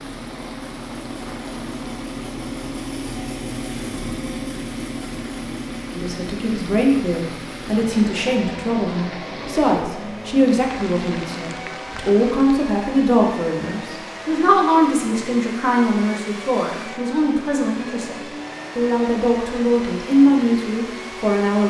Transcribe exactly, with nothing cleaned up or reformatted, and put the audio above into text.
He was heard to keep his brain clear, and it seemed a shame to trouble him. Besides, she knew exactly what he would say. All kinds of having a dog for a nurse. He was not alarmed to see the stranger crying on the nursery floor. He was only pleasantly interested. He allowed the dog to loiter in my nursery for an hour